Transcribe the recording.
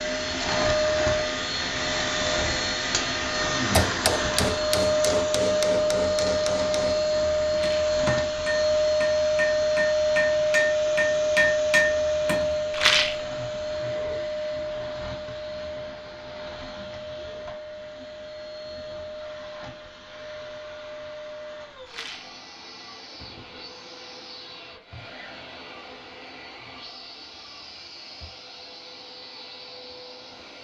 (no speech)